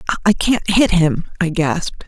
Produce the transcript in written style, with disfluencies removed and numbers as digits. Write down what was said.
I can't hit him, I gasped.